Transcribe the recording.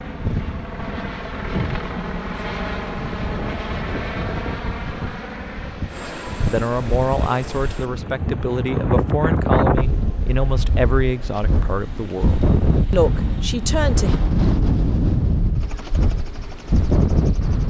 Then our moral eyesore to the respectability of a foreign colony in almost every exotic part of the world. Look, she turned to him.